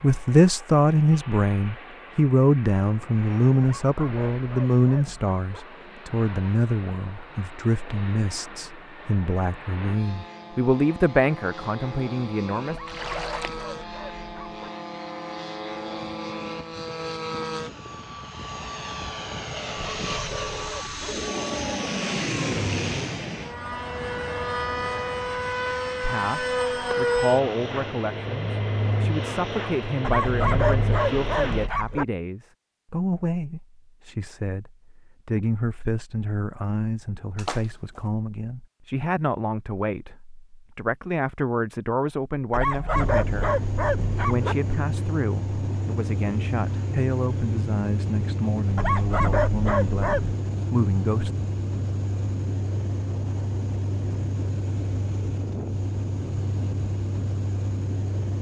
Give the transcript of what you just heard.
With this thought in his brain, he rode down from the luminous upper world of the moon and stars toward the netherworld of drifting mists and black ravine. We will leave the banker contemplating the enormous... past, recall old recollections. She would supplicate him by the remembrance of guilty yet happy days. "Go away," she said, digging her fist into her eyes until her face was calm again. She had not long to wait. Directly afterwards, the door was opened wide enough to admit her, and when she had passed through, it was again shut. Hale opened his eyes next morning to the little old woman in black, moving ghostly.